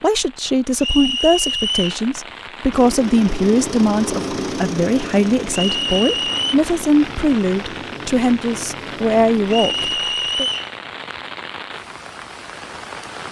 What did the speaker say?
Why should she disappoint those expectations because of the imperious demands of a very highly excited boy? Magnificent prelude to Handel's Where You Walk.